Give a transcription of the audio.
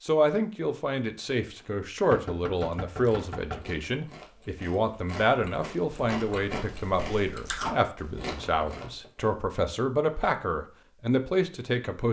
So I think you'll find it safe to go short a little on the frills of education. If you want them bad enough, you'll find a way to pick them up later, after business hours. To a professor, but a packer, and the place to take a